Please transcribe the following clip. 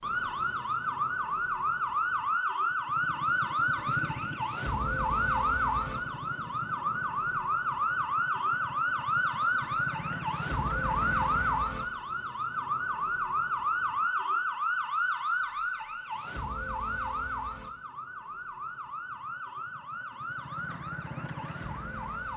(no speech)